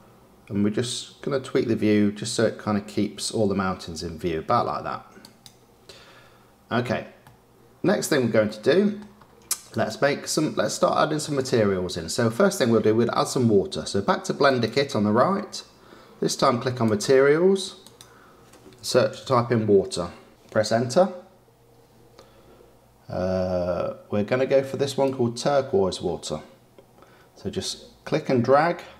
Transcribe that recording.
And we're just going to tweak the view just so it kind of keeps all the mountains in view, about like that. Okay, next thing we're going to do, let's start adding some materials in. So first thing we'll do, we'll add some water. So back to Blender Kit on the right, this time click on materials, search, type in water, press enter. We're going to go for this one called turquoise water. So just click and drag